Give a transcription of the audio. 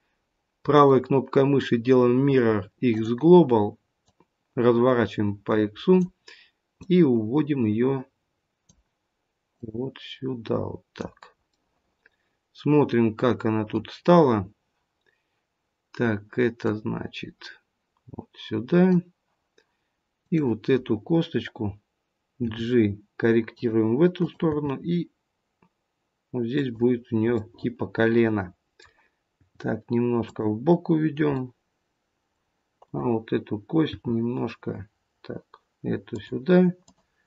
Правой кнопкой мыши делаем Mirror X Global. Разворачиваем по X и уводим ее вот сюда. Вот так. Смотрим, как она тут стала. Так, это значит вот сюда. И вот эту косточку G корректируем в эту сторону. И вот здесь будет у нее типа колено. Так, немножко в бок уведем. А вот эту кость немножко. Так, эту сюда.